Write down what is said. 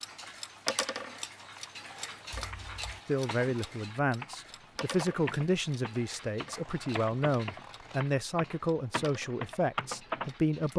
Still very little advanced. The physical conditions of these states are pretty well known, and their psychical and social effects have been above